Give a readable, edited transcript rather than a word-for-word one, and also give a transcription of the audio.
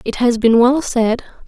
It has been well said